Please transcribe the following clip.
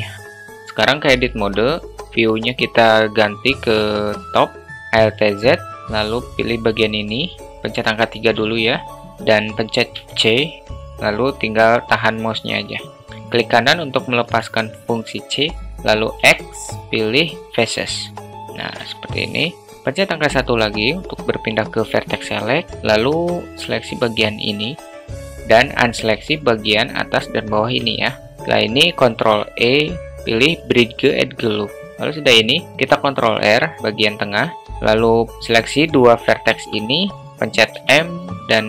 Sekarang ke edit mode, view-nya kita ganti ke top, ALTZ, lalu pilih bagian ini, pencet angka 3 dulu ya, dan pencet C, lalu tinggal tahan mouse-nya aja. Klik kanan untuk melepaskan fungsi C, lalu X, pilih Faces. Nah, seperti ini. Pencet angka 1 lagi untuk berpindah ke Vertex Select, lalu seleksi bagian ini, dan unseleksi bagian atas dan bawah ini ya. Setelah ini, Ctrl E, pilih Bridge Add Glue. Lalu sudah ini, kita Ctrl R bagian tengah, lalu seleksi 2 vertex ini, pencet M, dan